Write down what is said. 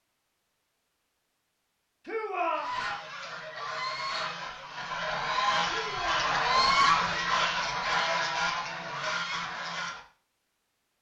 (no speech)